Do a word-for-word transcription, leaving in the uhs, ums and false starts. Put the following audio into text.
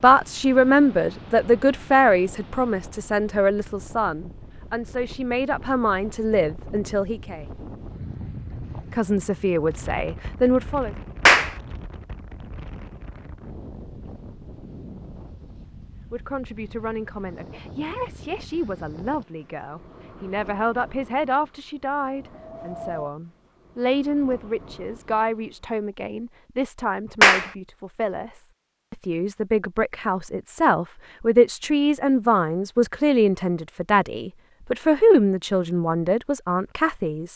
But she remembered that the good fairies had promised to send her a little son, and so she made up her mind to live until he came. Cousin Sophia would say, then would follow. Would contribute a running comment of, yes, yes, she was a lovely girl. He never held up his head after she died, and so on. Laden with riches, Guy reached home again, this time to marry the beautiful Phyllis. Matthew's, the big brick house itself, with its trees and vines, was clearly intended for Daddy, but for whom, the children wondered, was Aunt Cathy's.